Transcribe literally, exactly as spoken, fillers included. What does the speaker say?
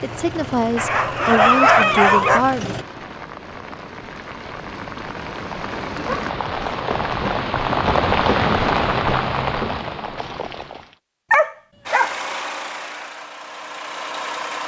It signifies a want of doing harm.